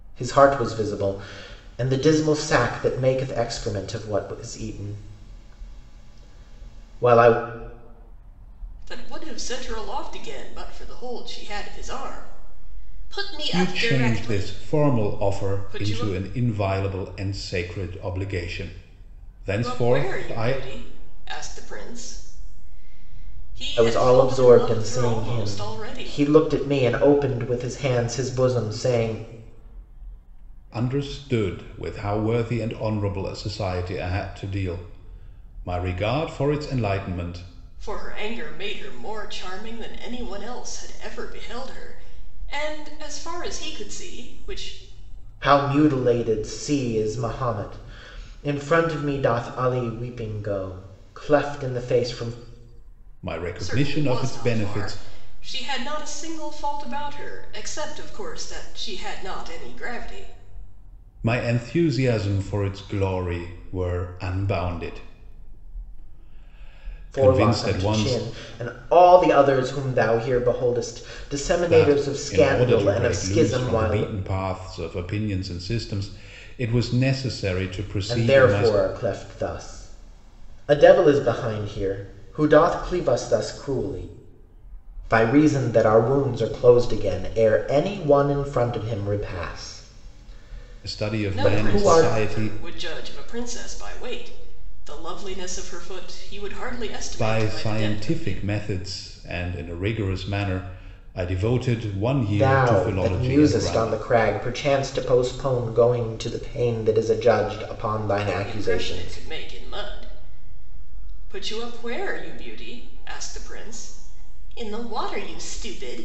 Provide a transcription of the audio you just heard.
His heart was visible, and the dismal sack that maketh excrement of what was eaten. That would have set her aloft again, but for the hold she had of his arm. Put me up directly. You change this formal offer into an inviolable and sacred obligation. Thenceforth, where are you, Beauty? Asked the prince. I was all absorbed in seeing him. Already. He looked at me and opened with his hands his bosom, saying, Understood with how worthy and honourable a society I had to deal. My regard for its enlightenment. For her anger made her more charming than anyone else had ever beheld her, and as far as he could see, which... How mutilated see is Mahomet. In front of me doth Ali weeping go, cleft in the face from... My recognition of its benefits... She had not a single fault about her, except, of course, that she had not any gravity. My enthusiasm for its glory were unbounded. Convinced at once, and all the others whom thou here beholdest, disseminators of scandal and of schism, while the beaten paths of opinions and systems, it was necessary to proceed. And therefore cleft thus. A devil is behind here, who doth cleave us thus cruelly, by reason that our wounds are closed again, ere any one in front of him repass. A study of man and society would judge of a princess by weight. The loveliness of her foot he would hardly estimate. By scientific methods and in a rigorous manner, I devoted 1 year to philology. Thou that musest on the crag, perchance to postpone going to the pain that is adjudged upon thine accusations. Could make in mud. Put you up where, you beauty? Asked the prince. In the water, you stupid.